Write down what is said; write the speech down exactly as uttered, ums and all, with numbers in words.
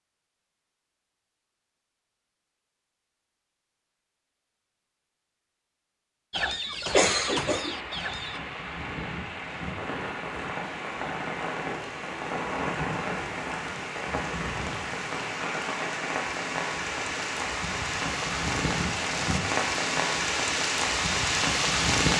(no speech)